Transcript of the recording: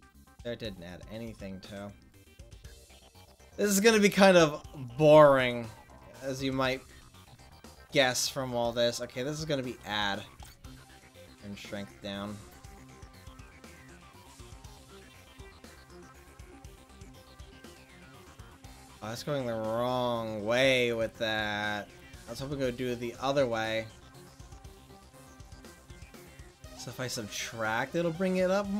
That didn't add anything to. This is gonna be kind of boring, as you might guess from all this. Okay, this is gonna be add. And strength down. Oh, that's going the wrong way with that. I was hoping it would do it the other way. So if I subtract, it'll bring it up